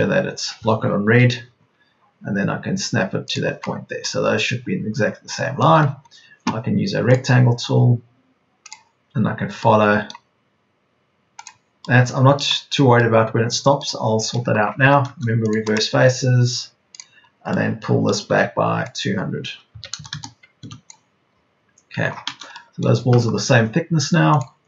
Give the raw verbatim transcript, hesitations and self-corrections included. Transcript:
that it's lock it on red, and then I can snap it to that point there. So those should be in exactly the same line. I can use a rectangle tool, and I can follow. That's, I'm not too worried about when it stops. I'll sort that out now. Remember reverse faces, and then pull this back by two hundred. Okay, so those balls are the same thickness now.